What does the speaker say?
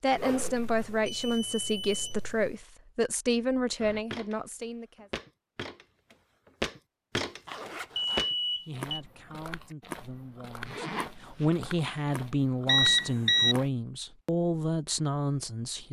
That instant both Rachel and Sissy guessed the truth, that Stephen returning had not seen the chasm. He had counted them once, when he had been lost in dreams. All that's nonsense.